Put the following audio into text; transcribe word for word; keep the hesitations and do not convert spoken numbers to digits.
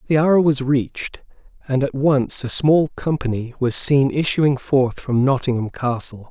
The hour was reached, and at once a small company was seen issuing forth from Nottingham Castle.